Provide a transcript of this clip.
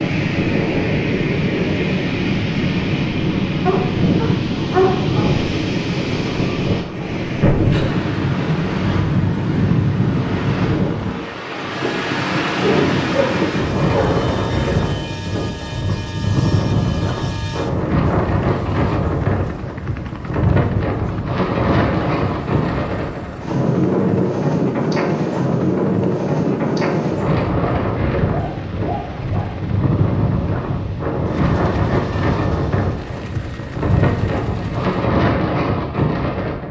(no speech)